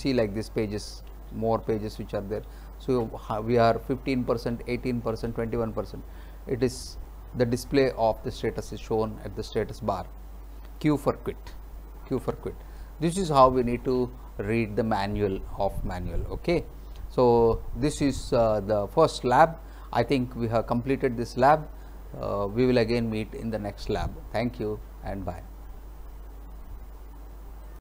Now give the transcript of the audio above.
see like this pages, more pages which are there. So we are 15%, 18%, 21%. It is the display of the status is shown at the status bar. Q for quit. This is how we need to read the manual of manual. Okay. So this is the first lab. I think we have completed this lab. We will again meet in the next lab. Thank you and bye.